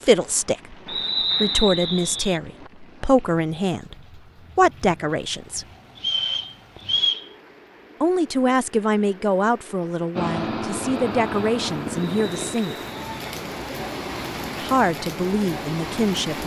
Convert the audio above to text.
"Fiddlestick," retorted Miss Terry, poker in hand. "What decorations?" "Only to ask if I may go out for a little while to see the decorations and hear the singing." Hard to believe in the kinship